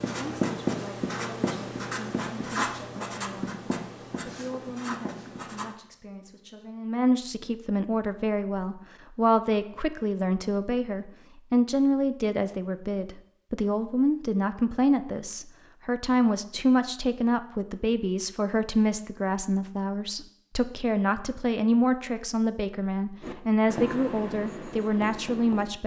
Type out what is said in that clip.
Some stages like pre-adolescence seem uncomfortable for anyone, but the old woman had much experience with children and managed to keep them in order very well, while they quickly learned to obey her, and generally did as they were bid. But the old woman did not complain at this. Her time was too much taken up with the babies for her to miss the grass and the flowers. She took care not to play any more tricks on the baker man, and as they grew older they were naturally much